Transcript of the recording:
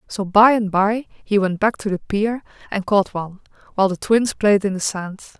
So by and by he went back to the pier and caught one, while the twins played in the sand.